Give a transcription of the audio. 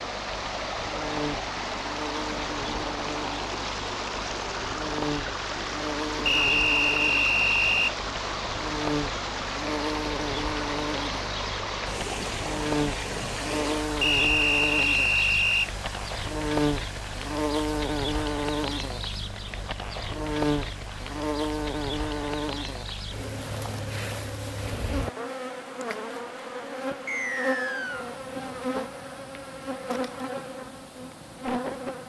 (no speech)